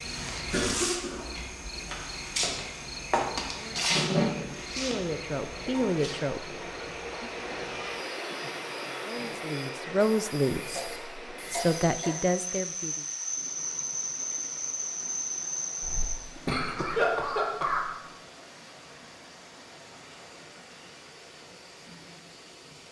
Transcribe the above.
Heal your throat, heal your throat. Rose leaves, so that he does their beauty.